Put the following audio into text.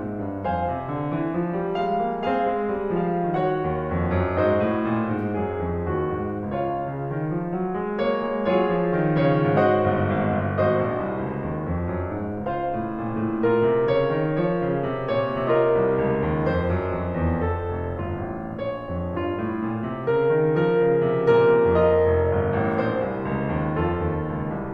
(no speech)